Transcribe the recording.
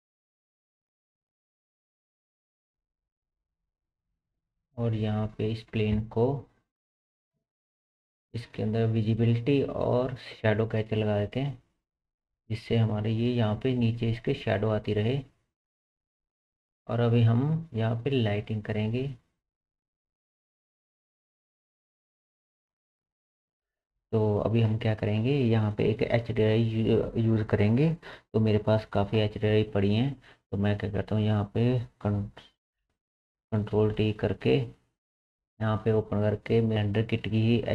और यहाँ पे इस प्लेन को इसके अंदर विजिबिलिटी और शैडो कैचर लगा देते हैं, जिससे हमारे ये यहाँ पे नीचे इसके शैडो आती रहे। और अभी हम यहाँ पे लाइटिंग करेंगे। तो अभी हम क्या करेंगे, यहाँ पे एक HDRI यूज़ करेंगे। तो मेरे पास काफ़ी HDRI पड़ी हैं, तो मैं क्या करता हूँ, यहाँ पे Ctrl T करके यहाँ पे ओपन करके मैं अंडर किट की ही